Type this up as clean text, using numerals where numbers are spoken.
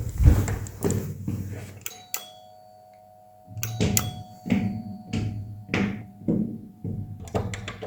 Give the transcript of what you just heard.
(no speech)